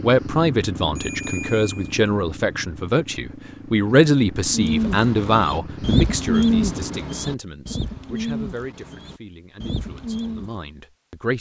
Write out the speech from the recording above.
Where private advantage concurs with general affection for virtue, we readily perceive and avow the mixture of these distinct sentiments, which have a very different feeling and influence on the mind.